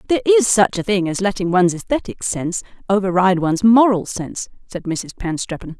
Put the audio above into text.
"There is such a thing as letting one's aesthetic sense override one's moral sense," said Mrs. Panstreppon.